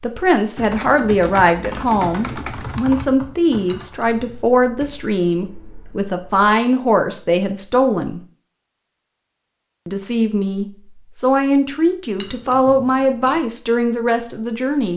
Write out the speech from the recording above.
The prince had hardly arrived at home when some thieves tried to ford the stream with a fine horse they had stolen. Deceive me, so I entreat you to follow my advice during the rest of the journey.